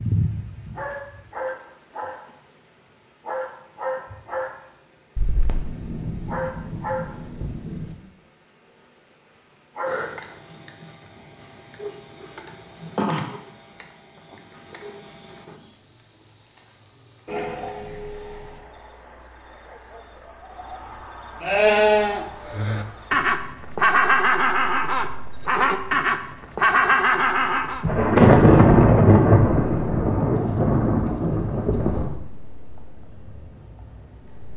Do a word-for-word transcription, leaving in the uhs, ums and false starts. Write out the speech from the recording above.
(no speech)